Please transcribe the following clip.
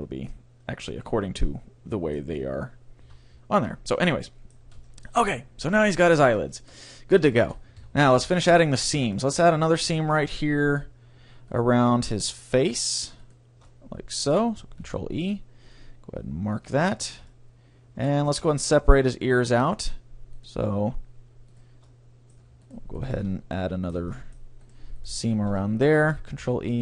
will be actually according to the way they are on there. So anyways, okay, so now he's got his eyelids. Good to go. Now let's finish adding the seams. Let's add another seam right here around his face, like so. So Control E. Go ahead and mark that. And let's go ahead and separate his ears out. So we'll go ahead and add another seam around there. Control E.